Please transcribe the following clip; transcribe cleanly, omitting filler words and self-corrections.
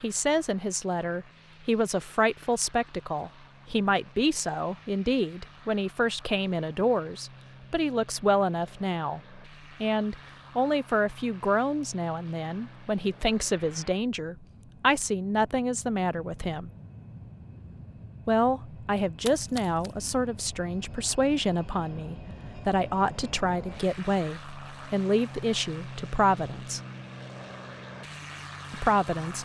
He says in his letter, he was a frightful spectacle. He might be so, indeed, when he first came indoors, but he looks well enough now. And, only for a few groans now and then, when he thinks of his danger, I see nothing is the matter with him. Well, I have just now a sort of strange persuasion upon me that I ought to try to get way and leave the issue to Providence. Providence